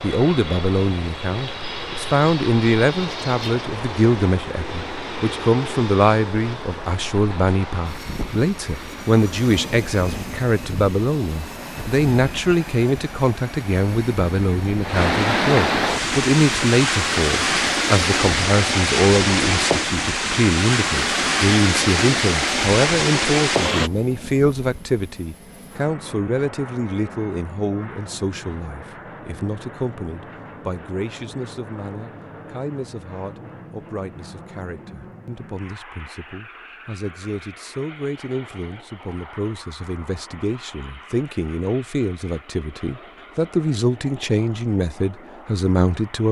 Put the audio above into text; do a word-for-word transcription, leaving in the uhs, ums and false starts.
The older Babylonian account is found in the eleventh tablet of the Gilgamesh epic, which comes from the library of Ashur-bani-pal. Later, when the Jewish exiles were carried to Babylonia, they naturally came into contact again with the Babylonian account of the flood, but in its later form, as the comparisons already instituted clearly indicate. Brilliancy of intellect, however important in many fields of activity, counts for relatively little in home and social life, if not accompanied by graciousness of manner, kindness of heart, uprightness of character. And upon this principle has exerted so great an influence upon the process of investigation and thinking in all fields of activity, that the resulting change in method has amounted to